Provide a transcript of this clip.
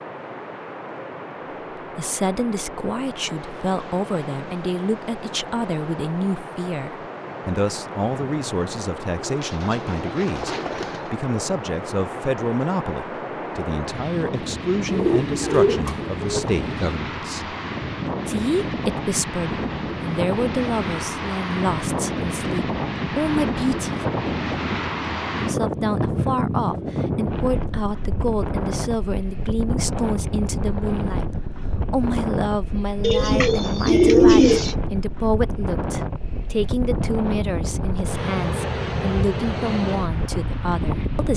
A sudden disquietude fell over them, and they looked at each other with a new fear. And thus, all the resources of taxation might by degrees become the subjects of federal monopoly, to the entire exclusion and destruction of the state governments. "See," it whispered, and there were the lovers lying lost in sleep. "Oh, my beauty!" Himself down afar off, and poured out the gold and the silver and the gleaming stones into the moonlight. "Oh, my love, my life, and my delight!" And the poet looked, taking the 2 mirrors in his hands and looking from one to the other. All the